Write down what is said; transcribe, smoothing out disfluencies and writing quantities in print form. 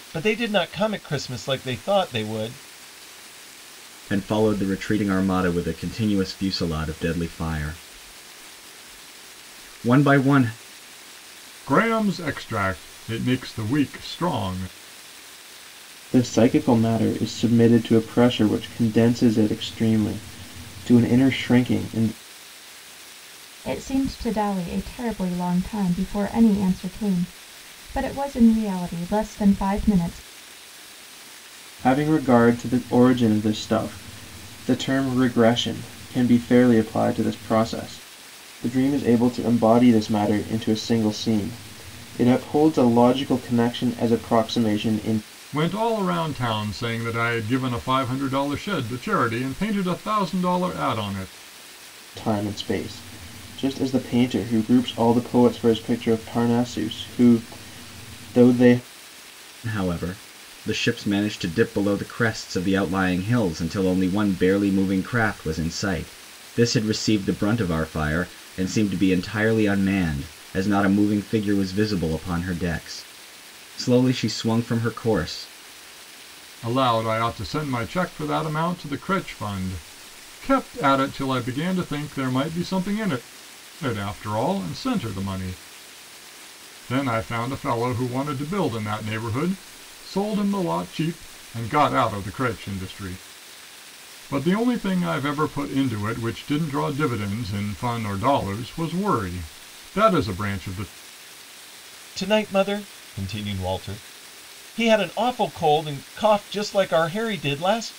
But they did not come at Christmas like they thought they would. And followed the retreating armada with a continuous fusillade of deadly fire. One by one. Graham's extract. It makes the weak strong. The psychical matter is submitted to a pressure which condenses it extremely, to an inner shrinking. It seemed to Dolly a terribly long time before any answer came, but it was in reality less than 5 minutes. Having regard to the origin of this stuff, the term regression can be fairly applied to this process. The dream is able to embody this matter into a single scene. It upholds a logical connection as approximation in went all around town saying that I had given a $500 shed to charity and painted a $1,000 ad on it. Time and space. Just as the painter who groups all the poets for his picture of Parnassus, who, though they... However, the ships managed to dip below the crests of the outlying hills until only one barely moving craft was in sight. This had received the brunt of our fire and seemed to be entirely unmanned, as not a moving figure was visible upon her decks. Slowly she swung from her course. Aloud, I ought to send my check for that amount to the Cretch Fund. Kept at it till I began to think there might be something in it after all, and sent her the money. Then I found a fellow who wanted to build in that neighborhood, sold him the lot cheap, and got out of the Cretch industry. But the only thing I've ever put into it which didn't draw dividends in fun or dollars was worry. That is a branch of the... Tonight, Mother, continued Walter, he had an awful cold and coughed just like our Harry did last...